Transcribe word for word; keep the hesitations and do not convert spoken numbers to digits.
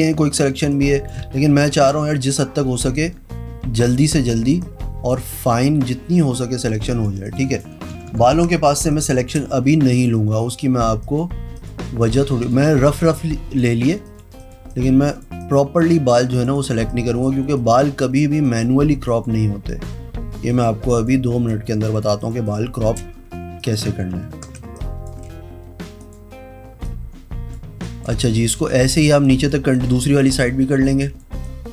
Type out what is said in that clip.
Quick selection भी है, लेकिन मैं चाह रहा हूँ यार जिस हद तक हो सके जल्दी से जल्दी और फाइन जितनी हो सके सिलेक्शन हो जाए, ठीक है। बालों के पास से मैं सिलेक्शन अभी नहीं लूँगा, उसकी मैं आपको वजह थोड़ी, मैं रफ रफ ले लिए, लेकिन मैं प्रॉपरली बाल जो है ना वो सेलेक्ट नहीं करूँगा, क्योंकि बाल कभी भी मैनुअली क्रॉप नहीं होते। ये मैं आपको अभी दो मिनट के अंदर बताता हूँ कि बाल क्रॉप कैसे करना है। अच्छा जी, इसको ऐसे ही आप नीचे तक कर, दूसरी वाली साइड भी कर लेंगे।